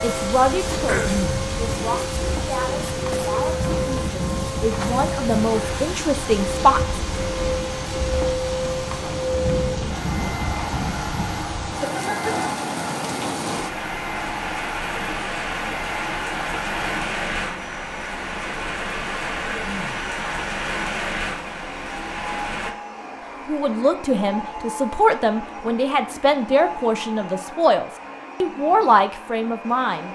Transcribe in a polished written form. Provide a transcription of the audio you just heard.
Its rugged coast, its rocky Galaxy region, is one of the most interesting spots. Who would look to him to support them when they had spent their portion of the spoils. A warlike frame of mind.